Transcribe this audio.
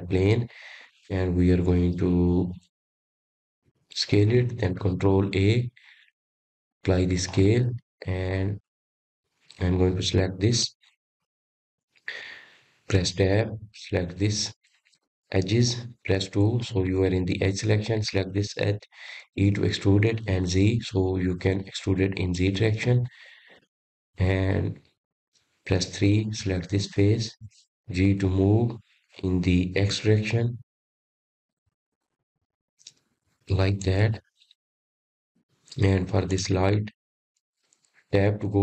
plane, and we are going to scale it, then Control A, apply the scale, and I'm going to select this, press tab, select this edges, press 2, so you are in the edge selection, select this edge, E to extrude it, and Z, so you can extrude it in Z direction, and press 3, select this face, G to move in the X direction, like that, and for this light, tab to go